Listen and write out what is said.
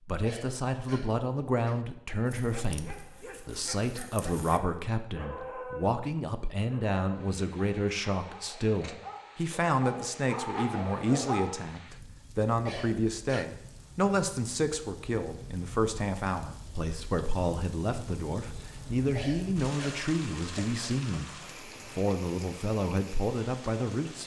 But if the sight of the blood on the ground turned her faint, the sight of the robber captain walking up and down was a greater shock still. He found that the snakes were even more easily attacked than on the previous day. No less than 6 were killed in the first half hour. Place where Paul had left the dwarf, neither he nor the tree was to be seen, for the little fellow had pulled it up by the roots